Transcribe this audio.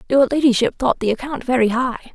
Your ladyship thought the account very high.